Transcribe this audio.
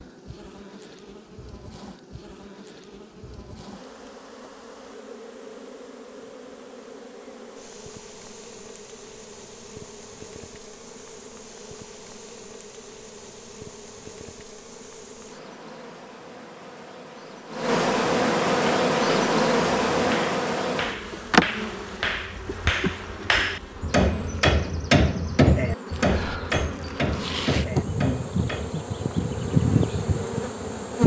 (no speech)